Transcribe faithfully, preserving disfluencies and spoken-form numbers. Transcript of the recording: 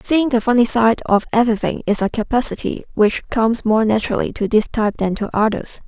Seeing the funny side of everything is a capacity which comes more naturally to this type than to others.